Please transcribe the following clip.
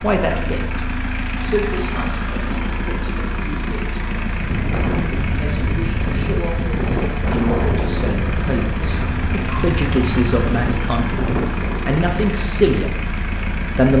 Why that date? So precisely it's going to be the as you wish to show off in order to send favours, the prejudices of mankind, and nothing sillier than the